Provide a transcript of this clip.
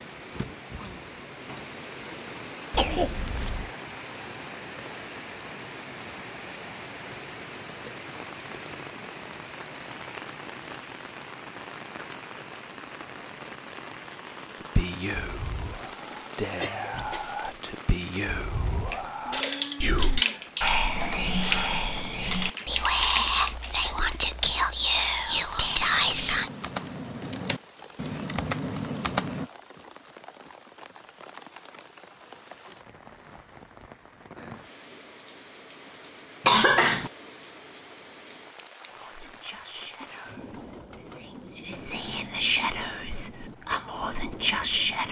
Be you. Dare to be you. You. Beware, they want to kill you. You will die, son. Just shadows. The things you see in the shadows are more than just shadows.